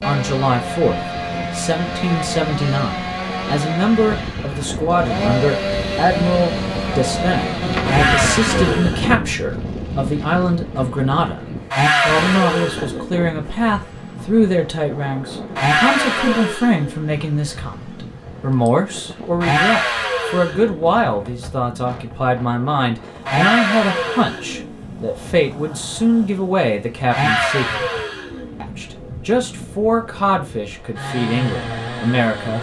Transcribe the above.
On July 4th, 1779, as a member of the squadron under Admiral D'Estaing, had assisted in the capture of the island of Grenada. While the Nautilus was clearing a path through their tight ranks, Hansa could refrain from making this comment. Remorse or regret? For a good while these thoughts occupied my mind, and I had a hunch that fate would soon give away the captain's secret. Just 4 codfish could feed England, America,